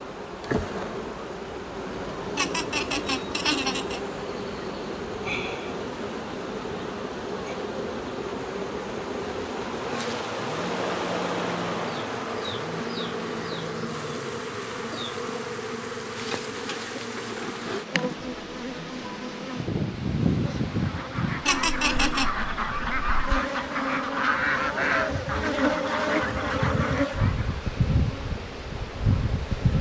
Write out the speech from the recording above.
(no speech)